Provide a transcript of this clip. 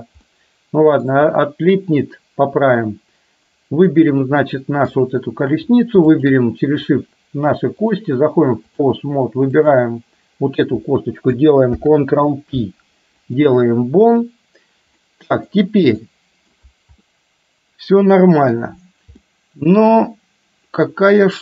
Ну ладно, отлипнет, поправим. Выберем, значит, нашу вот эту колесницу, выберем через Shift наши кости, заходим в Pose Mode, выбираем вот эту косточку, делаем Ctrl-P, делаем Bone. Так, теперь все нормально. Но какая